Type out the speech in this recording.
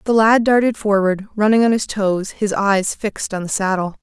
The lad darted forward, running on his toes, his eyes fixed on the saddle.